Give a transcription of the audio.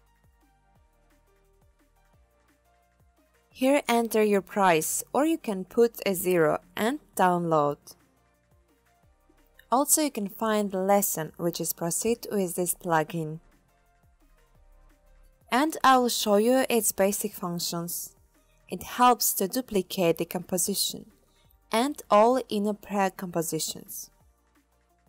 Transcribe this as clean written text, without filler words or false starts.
Here enter your price, or you can put a 0 and download. Also you can find the lesson, which is proceed with this plugin. And I will show you its basic functions. It helps to duplicate the composition and all inner pair compositions.